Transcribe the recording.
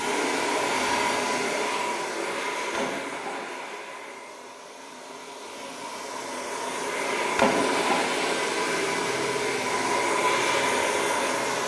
(no speech)